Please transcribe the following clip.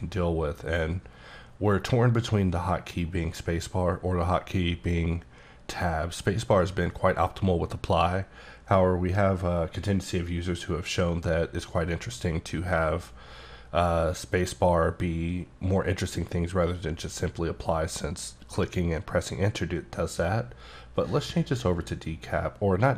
deal with. And we're torn between the hotkey being spacebar or the hotkey being tab. Spacebar has been quite optimal with apply. However, we have a contingency of users who have shown that it's quite interesting to have spacebar be more interesting things rather than just simply apply, since clicking and pressing enter does that. But let's change this over to decap, or not